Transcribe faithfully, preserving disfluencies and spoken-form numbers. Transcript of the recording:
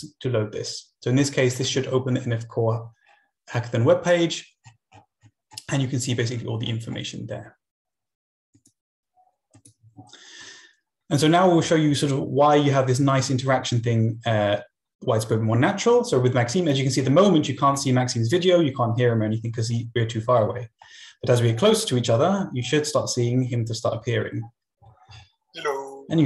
to load this. So in this case, this should open the N F Core Hackathon webpage, and you can see basically all the information there. And so now we'll show you sort of why you have this nice interaction thing, uh, why it's more natural. So with Maxime, as you can see at the moment, you can't see Maxime's video, you can't hear him or anything because we're too far away. But as we get closer to each other, you should start seeing him to start appearing. Hello. And you